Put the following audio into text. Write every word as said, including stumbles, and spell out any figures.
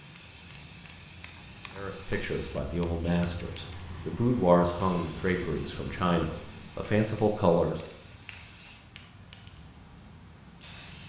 Pictures by the old masters. The boudoirs hung with draperies from China of fanciful colors.